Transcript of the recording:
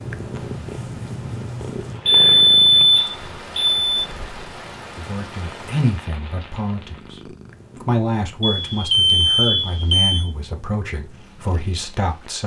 Anything but politics. My last words must have been heard by the man who was approaching, for he stopped suddenly.